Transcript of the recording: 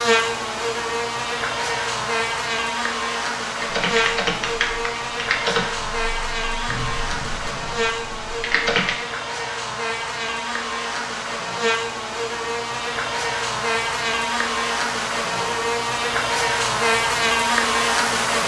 (no speech)